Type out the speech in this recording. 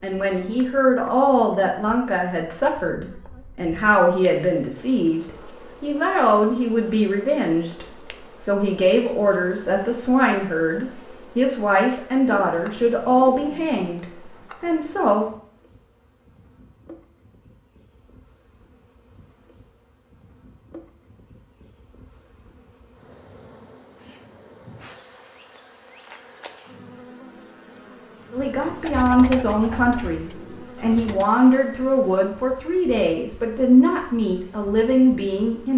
And when he heard all that Lanka had suffered, and how he had been deceived, he vowed he would be revenged. So he gave orders that the swineherd, his wife and daughter should all be hanged. And so he got beyond his own country, and he wandered through a wood for 3 days, but did not meet a living being in